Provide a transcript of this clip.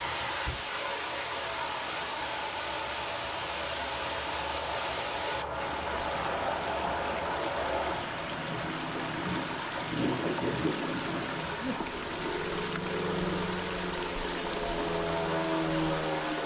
(no speech)